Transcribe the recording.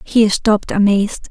He stopped amazed.